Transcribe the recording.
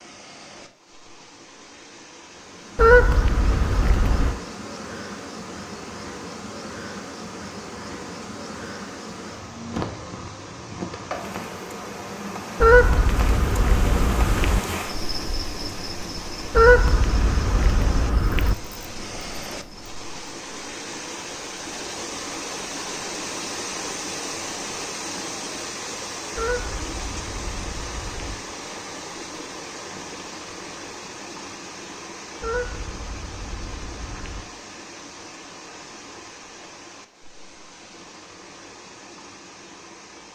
(no speech)